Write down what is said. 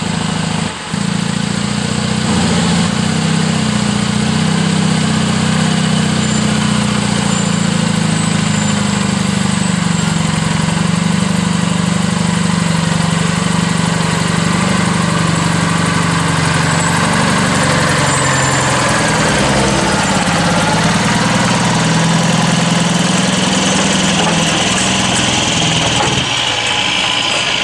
(no speech)